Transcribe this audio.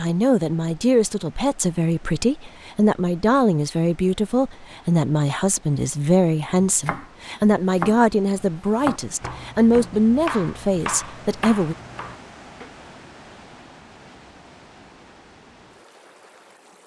I know that my dearest little pets are very pretty, and that my darling is very beautiful, and that my husband is very handsome, and that my guardian has the brightest and most benevolent face that ever...